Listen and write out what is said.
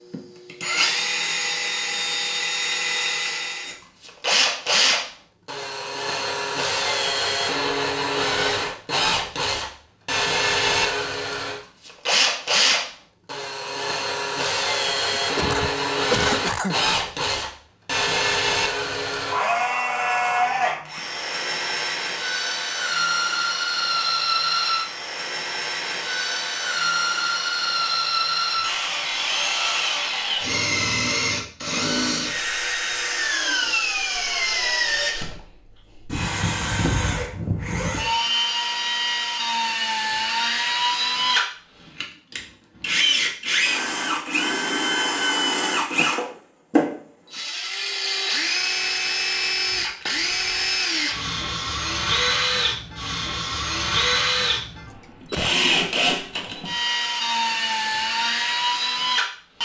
(no speech)